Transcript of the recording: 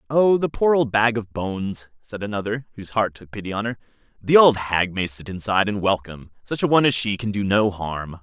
"Oh, the poor old bag of bones," said another, whose heart took pity on her. "The old hag may sit inside and welcome. Such a one as she can do no harm."